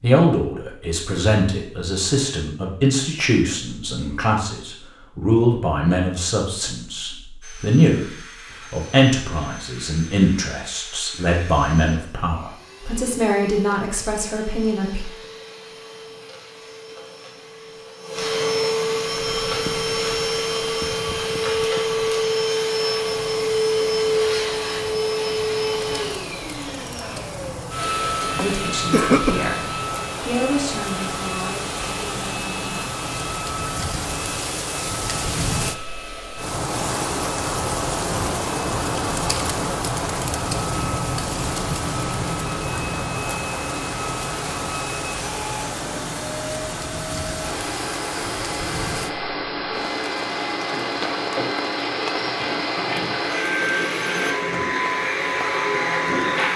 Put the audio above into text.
The old order is presented as a system of institutions and classes ruled by men of substance. The new, of enterprises and interests led by men of power. Princess Mary did not express her opinion on Pierre. Pierre was trying to follow.